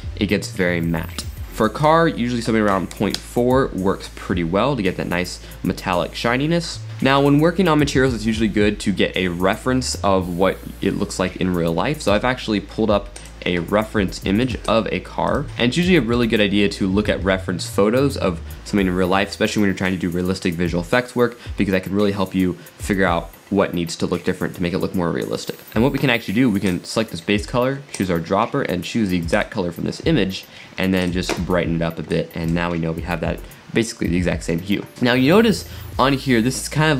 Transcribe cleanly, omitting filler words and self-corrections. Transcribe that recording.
it gets very matte. For a car, usually something around 0.4 works pretty well to get that nice metallic shininess. Now, when working on materials, it's usually good to get a reference of what it looks like in real life. So I've actually pulled up a reference image of a car, and it's usually a really good idea to look at reference photos of something in real life, especially when you're trying to do realistic visual effects work, because that can really help you figure out what needs to look different to make it look more realistic. And what we can actually do, we can select this base color, choose our dropper, and choose the exact color from this image, and then just brighten it up a bit, and now we know we have that basically the exact same hue. Now you notice on here, this is kind